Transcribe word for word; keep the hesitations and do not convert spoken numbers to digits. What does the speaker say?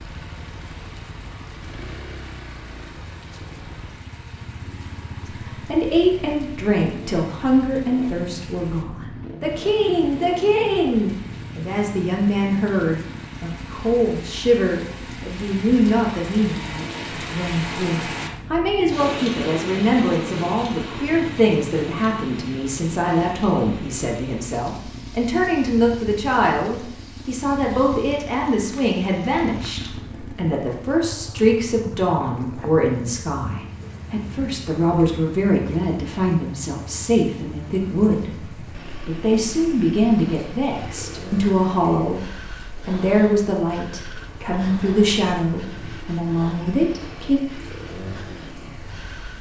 And ate and drank till hunger and thirst were gone. "The king! The king!" And as the young man heard, a cold shiver, that he knew not that he had, ran through him. I may as well keep it as a remembrance of all the queer things that have happened to me since I left home, he said to himself, and turning to look for the child, he saw that both it and the swing had vanished, and that the first streaks of dawn were in the sky. At first the robbers were very glad to find themselves safe in the thick wood, but they soon began to get vexed. Into a hollow, and there was the light coming through the shadow, and along with it came